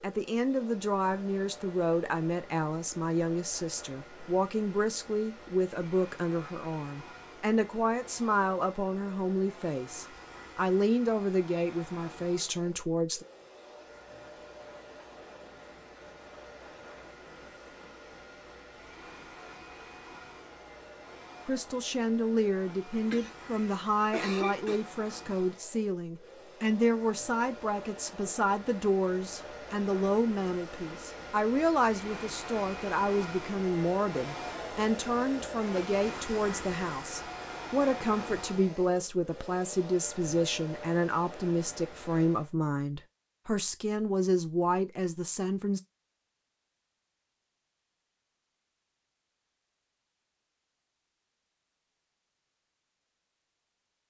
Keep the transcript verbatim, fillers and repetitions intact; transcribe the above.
At the end of the drive nearest the road, I met Alice, my youngest sister, walking briskly with a book under her arm, and a quiet smile upon her homely face. I leaned over the gate with my face turned towards the crystal chandelier depended from the high and lightly frescoed ceiling, and there were side brackets beside the doors and the low mantelpiece. I realized with a start that I was becoming morbid, and turned from the gate towards the house. What a comfort to be blessed with a placid disposition and an optimistic frame of mind. Her skin was as white as the San Francisco